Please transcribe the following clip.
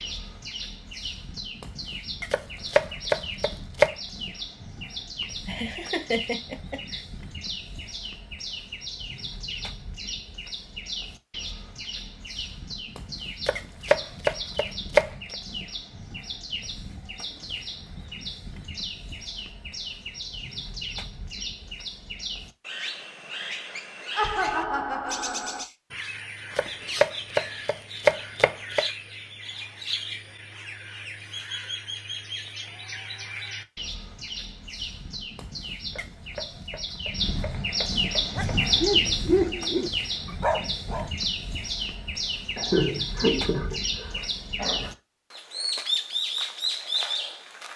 (no speech)